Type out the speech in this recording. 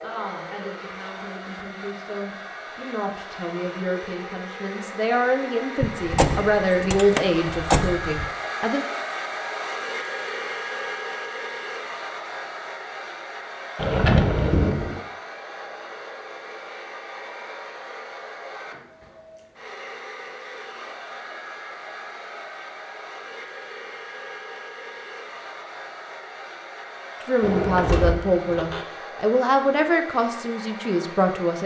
I didn't have any countries, so do not tell me of European punishments. They are in the infancy, or rather, the old age of cruelty. I think... Room in the Plaza del Popolo. I will have whatever costumes you choose brought to us